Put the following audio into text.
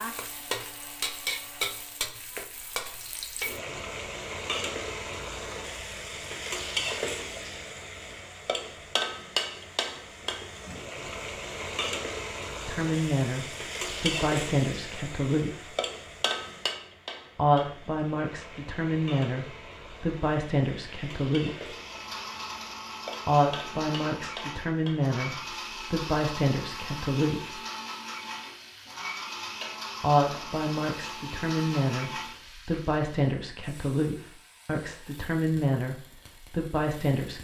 Determined manner, his bystanders kept aloof. Awed by Mark's determined manner, the bystanders kept aloof. Awed by Mark's determined manner, the bystanders kept aloof. Awed by Mark's determined manner, the bystanders kept aloof. Mark's determined manner, the bystanders